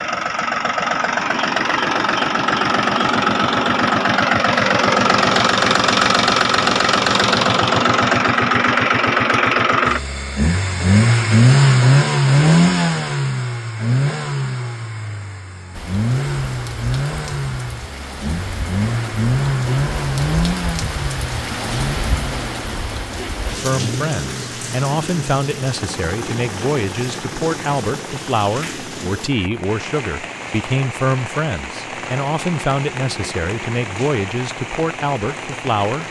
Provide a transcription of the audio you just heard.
Firm friends, and often found it necessary to make voyages to Port Albert for flour, or tea, or sugar. Became firm friends, and often found it necessary to make voyages to Port Albert for flour,